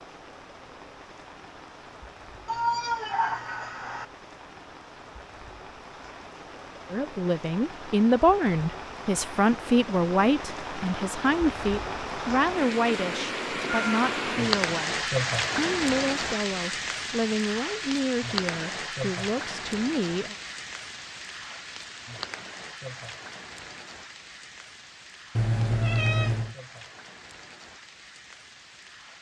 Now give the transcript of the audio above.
Living in the barn. His front feet were white and his hind feet rather whitish, but not clear white. A little fellow living right near here who looks to me